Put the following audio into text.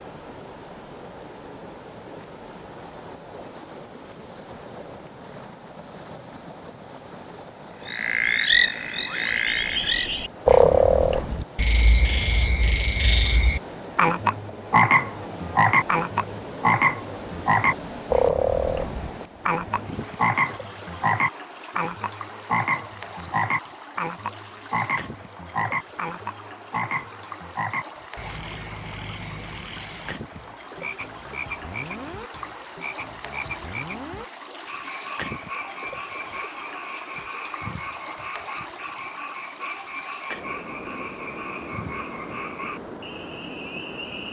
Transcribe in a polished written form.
(no speech)